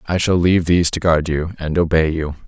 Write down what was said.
I shall leave these to guard you and obey you.